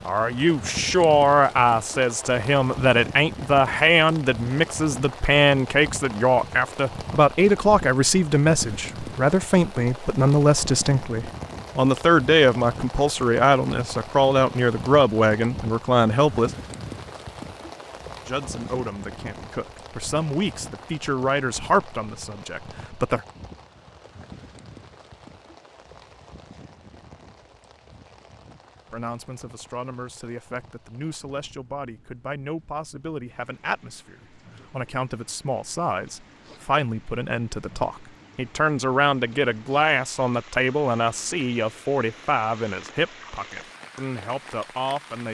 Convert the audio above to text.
Are you sure, I says to him, that it ain't the hand that mixes the pancakes that you're after? About 8 o'clock I received a message, rather faintly, but nonetheless distinctly. On the third day of my compulsory idleness, I crawled out near the grub wagon and reclined helpless. Judson Odom, the camp cook. For some weeks, the feature writers harped on the subject, but they're... Pronouncements of astronomers to the effect that the new celestial body could by no possibility have an atmosphere, on account of its small size, finally put an end to the talk. He turns around to get a glass on the table, and I see a .45 in his hip pocket. And helped her off, and they